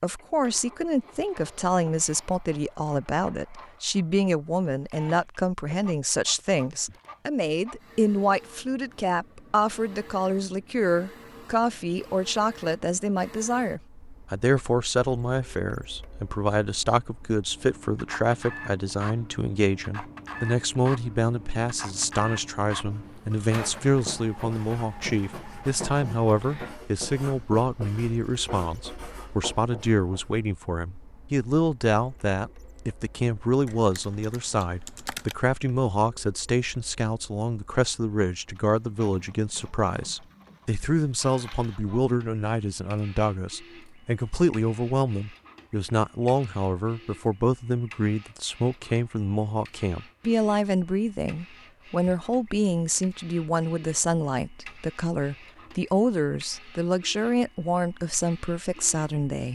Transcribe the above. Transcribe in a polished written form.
Of course, he couldn't think of telling Mrs. Pontellier all about it, she being a woman and not comprehending such things. A maid, in white fluted cap, offered the callers liqueur, coffee, or chocolate as they might desire. I therefore settled my affairs, and provided a stock of goods fit for the traffic I designed to engage in. The next moment he bounded past his astonished tribesmen, and advanced fearlessly upon the Mohawk chief. This time, however, his signal brought an immediate response, for Spotted Deer was waiting for him. He had little doubt that, if the camp really was on the other side, the crafty Mohawks had stationed scouts along the crest of the ridge to guard the village against surprise. They threw themselves upon the bewildered Oneidas and Onondagas, and completely overwhelmed them. It was not long, however, before both of them agreed that the smoke came from the Mohawk camp. Be alive and breathing, when her whole being seemed to be one with the sunlight, the color, the odors, the luxuriant warmth of some perfect southern day.